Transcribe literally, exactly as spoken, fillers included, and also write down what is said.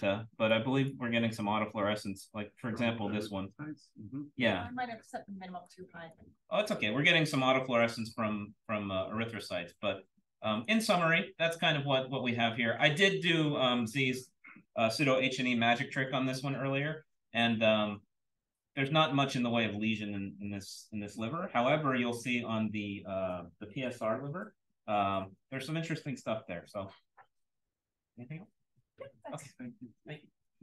uh, but I believe we're getting some autofluorescence. Like for example, this one. Mm-hmm. Yeah. I might have set the minimum too high. Oh, it's okay. We're getting some autofluorescence from from uh, erythrocytes, but um, in summary, that's kind of what what we have here. I did do um, Z's uh, pseudo H and E magic trick on this one earlier, and um, there's not much in the way of lesion in, in this in this liver. However, you'll see on the uh, the P S R liver, um, there's some interesting stuff there. So, anything else? Okay. Thank you. Thank you.